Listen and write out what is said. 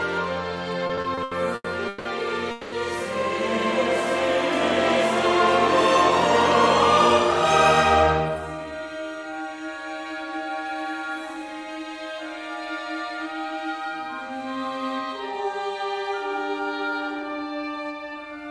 (no speech)